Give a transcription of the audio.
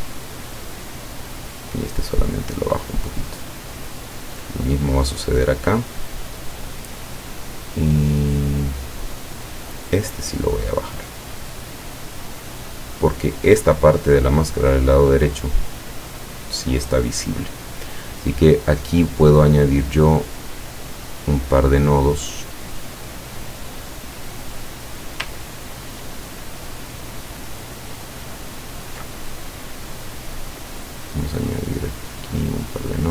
y este solamente lo bajo un poquito. Lo mismo va a suceder acá, y este sí lo voy a bajar, porque esta parte de la máscara del lado derecho sí está visible. Así que aquí puedo añadir yo un par de nodos